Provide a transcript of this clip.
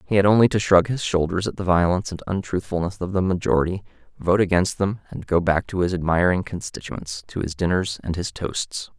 He had only to shrug his shoulders at the violence and untruthfulness of the majority, vote against them, and go back to his admiring constituents, to his dinners and his toasts.